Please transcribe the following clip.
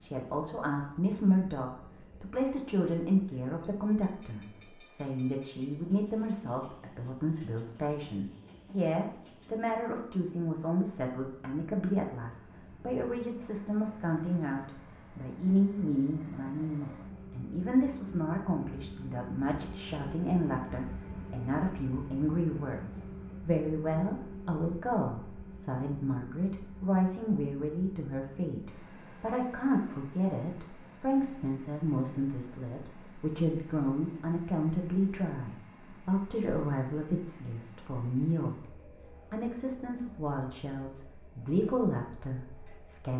She had also asked Miss Murdoch to place the children in care of the conductor, saying that she would meet them herself at the Houghtonsville station. Here, the matter of choosing was only settled amicably at last by a rigid system of counting out by eeny, meeny, miny, mo, and even this was not accomplished without much shouting and laughter, and not a few angry words. "Very well, I will go," sighed Margaret, rising wearily to her feet. "But I can't forget it." Frank Spencer moistened his lips, which had grown unaccountably dry after the arrival of its guest from New York. An existence of wild shouts, gleeful laughter,